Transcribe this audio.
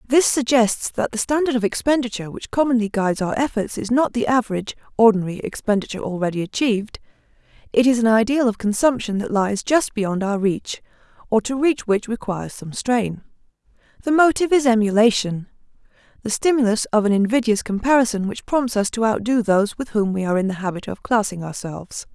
This suggests that the standard of expenditure which commonly guides our efforts is not the average, ordinary expenditure already achieved. It is an ideal of consumption that lies just beyond our reach, or to reach which requires some strain. The motive is emulation, the stimulus of an invidious comparison which prompts us to outdo those with whom we are in the habit of classing ourselves.